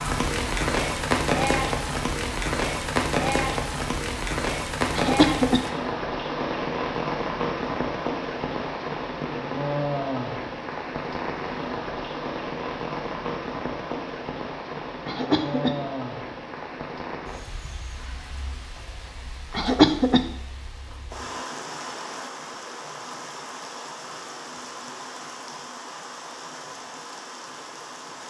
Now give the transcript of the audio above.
(no speech)